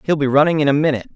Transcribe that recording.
He'll be running in a minute.